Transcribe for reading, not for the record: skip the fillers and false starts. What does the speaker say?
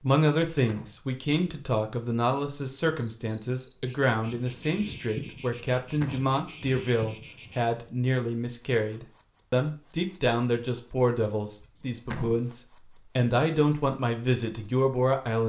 Among other things, we came to talk of the Nautilus's circumstances aground in the same strait where Captain Dumont d'Urville had nearly miscarried. Deep down they're just poor devils, these baboons, and I don't want my visit to Gueboroa Island